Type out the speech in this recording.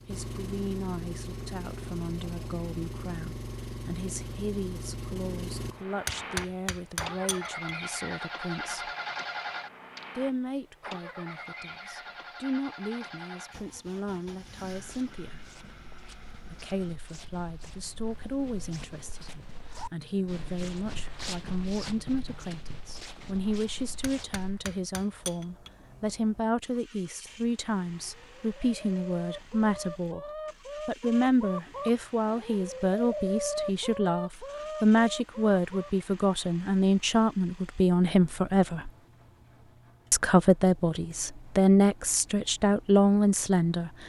His green eyes looked out from under a golden crown, and his hideous claws clutched the air with rage when he saw the prince. "Dear mate," cried one of the doves, "do not leave me as Prince Milan left Hyacinthia." The Caliph replied that the stork had always interested him, and he would very much like a more intimate acquaintance. When he wishes to return to his own form, let him bow to the east 3 times, repeating the word Matabor. But remember, if while he is bird or beast he should laugh, the magic word would be forgotten and the enchantment would be on him forever. Covered their bodies. Their necks stretched out long and slender,